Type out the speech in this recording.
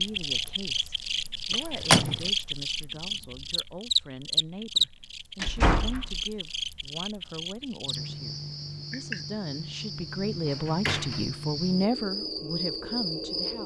really a case. Laura is engaged to Mr. Dalzell, your old friend and neighbor, and she is going to give one of her wedding orders here. Mrs. Dunn should be greatly obliged to you, for we never would have come to the house.